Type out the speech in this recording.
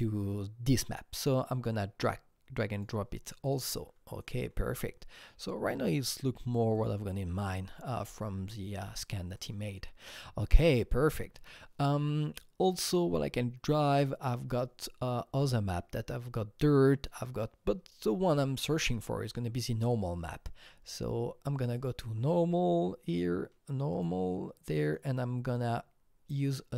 to this map. So I'm gonna drag and drop it also. Okay, perfect. So right now it's look more what I've got in mind from the scan that he made. Okay, perfect. Also, what I can drive, I've got other map that I've got dirt, but the one I'm searching for is going to be the normal map. So I'm gonna go to normal here, normal there, and I'm gonna use a